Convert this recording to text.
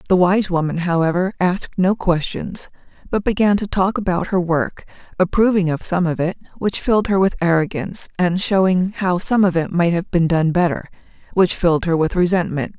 The wise woman, however, asked no questions, but began to talk about her work, approving of some of it, which filled her with arrogance, and showing how some of it might have been done better, which filled her with resentment.